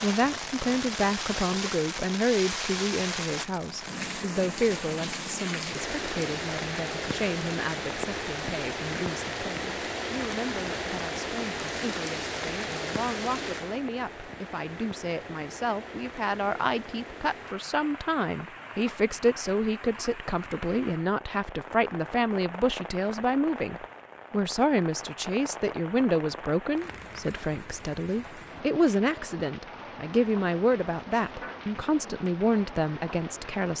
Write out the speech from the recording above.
With that he turned his back upon the group and hurried to re–enter his house, as though fearful lest some of the spectators might endeavor to shame him out of accepting pay from an innocent party. "You remember that I sprained my ankle yesterday, and a long walk would lay me up. If I do say it myself, we've had our eye teeth cut for some time. He fixed it so he could sit comfortably, and not have to frighten the family of Bushytails by moving." "We're sorry, Mr. Chase, that your window was broken," said Frank steadily. "It was an accident. I give you my word about that, and constantly warned them against careless